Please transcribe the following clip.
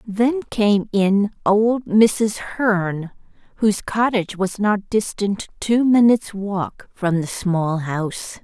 Then came in old Mrs. Hearn, whose cottage was not distant 2 minutes' walk from the small house.